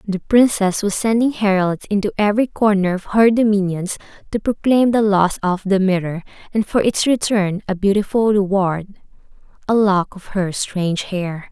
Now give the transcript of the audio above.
The princess was sending heralds into every corner of her dominions to proclaim the loss of the mirror, and for its return a beautiful reward, a lock of her strange hair.